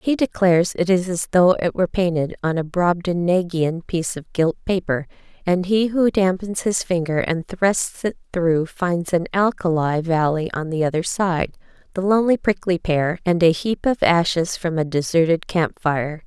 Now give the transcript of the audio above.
He declares it is as though it were painted on a Brobdingnagian piece of gilt paper, and he who dampens his finger and thrusts it through finds an alkali valley on the other side, the lonely prickly pear, and a heap of ashes from a deserted campfire.